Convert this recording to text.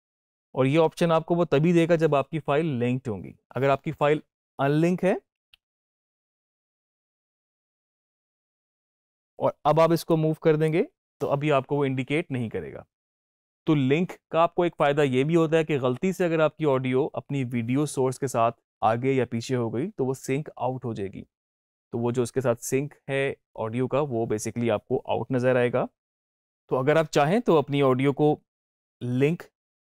और ये ऑप्शन आपको वो तभी देगा जब आपकी फाइल लिंक्ड होंगी। अगर आपकी फाइल अनलिंक है और अब आप इसको मूव कर देंगे तो अभी आपको वो इंडिकेट नहीं करेगा। तो लिंक का आपको एक फ़ायदा ये भी होता है कि गलती से अगर आपकी ऑडियो अपनी वीडियो सोर्स के साथ आगे या पीछे हो गई तो वो सिंक आउट हो जाएगी। तो वो जो उसके साथ सिंक है ऑडियो का वो बेसिकली आपको आउट नज़र आएगा। तो अगर आप चाहें तो अपनी ऑडियो को लिंक